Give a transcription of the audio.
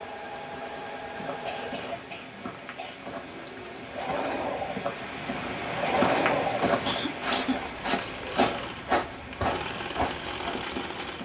(no speech)